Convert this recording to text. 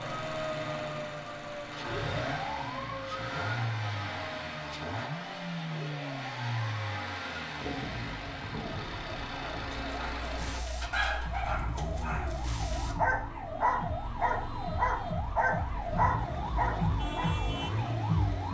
(no speech)